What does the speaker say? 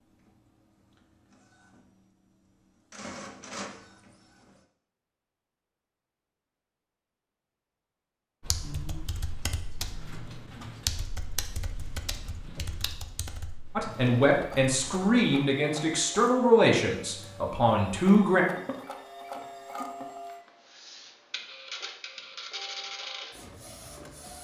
And wept and screamed against external relations upon 2 grand.